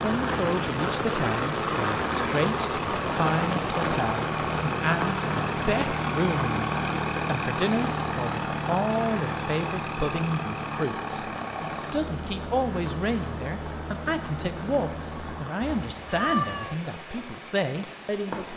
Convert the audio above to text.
When the soldier reached the town, he went straight to the finest hotel in Anne's best rooms, and for dinner ordered all his favourite puddings and fruits. It doesn't keep always raining there, and I can take walks, and I understand everything that people say.